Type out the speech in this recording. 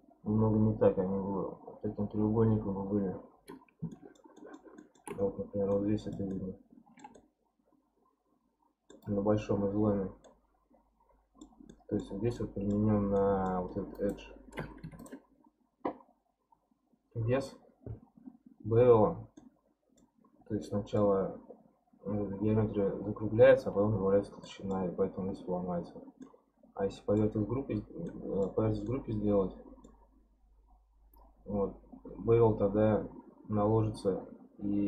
Немного не так они вот таким треугольником были. Вот, например, вот здесь это видно. На большом изломе. То есть здесь вот применен на вот этот edge. Вес Бевела. То есть сначала геометрия закругляется, а потом добавляется толщина, и поэтому здесь ломается. А если поверхность в группе сделать, вот, Бевел тогда наложится и